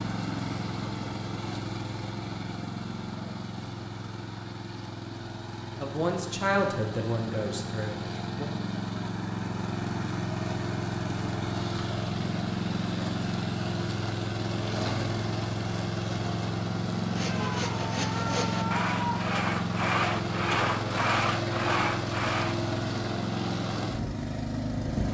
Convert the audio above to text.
Of one's childhood that one goes through.